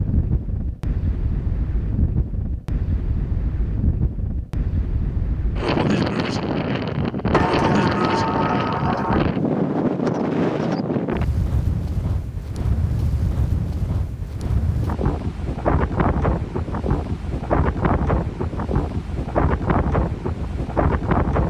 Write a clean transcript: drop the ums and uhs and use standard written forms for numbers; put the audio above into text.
(no speech)